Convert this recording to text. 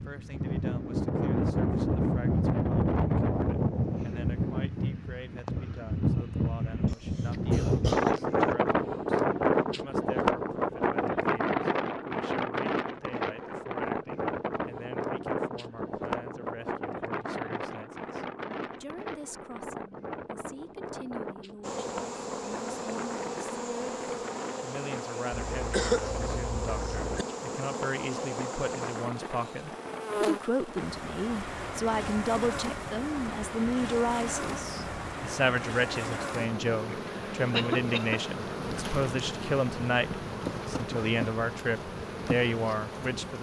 First thing to be done was to clear the surface of the fragments of the bomb that covered it, and then a quite deep grave had to be dug so that the wild animals should not be able to cross the terrific corpse. We must therefore profit by their favors. We shall wait till daylight before acting, and then we can form our plans of rescue according to circumstances. During this crossing, the sea continually The millions are rather heavy, resumed the doctor. They cannot very easily be put into one's pocket. You quote them to me, so I can double-check them as the mood arises. The savage wretches, exclaimed Joe, trembling with indignation. Suppose they should kill him tonight, until the end of our trip. There you are, rich for the